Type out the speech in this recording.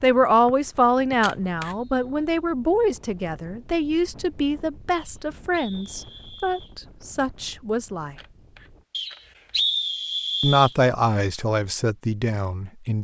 They were always falling out now, but when they were boys together they used to be the best of friends. But such was life. Not thy eyes till I have set thee down in